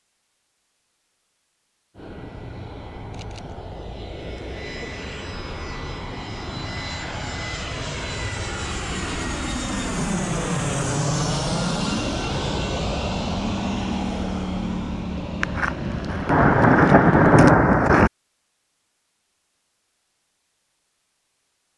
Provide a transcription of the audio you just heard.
(no speech)